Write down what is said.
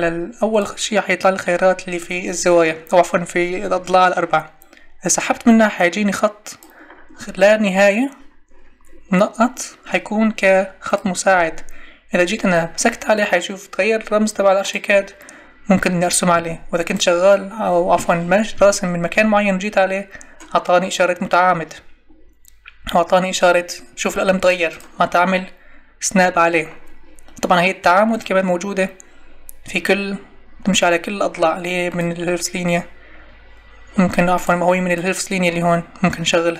أول شي حيطلع لي الخيارات اللي في الزوايا أو عفوا في الأضلاع الأربعة. سحبت منها حيجيني خط لا نهاية منقط حيكون كخط مساعد. إذا جيت أنا مسكت عليه حيشوف تغير الرمز تبع الأرشيكاد، ممكن إني أرسم عليه. وإذا كنت شغال أو عفوا ماشي راسم من مكان معين وجيت عليه أعطاني إشارة متعامد، وأعطاني إشارة شوف القلم تغير ما تعمل سناب عليه. طبعا هي التعامد كمان موجودة في كل تمشي على كل الأضلاع اللي هي من الهيلفس لينيا، ممكن عفوا ما هو من الهيلفس لينيا اللي هون ممكن نشغلها.